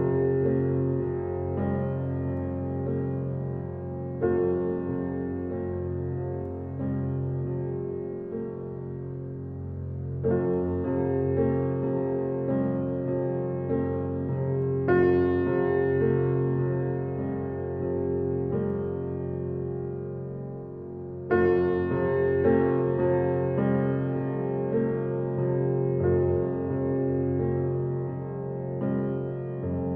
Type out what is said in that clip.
(no speech)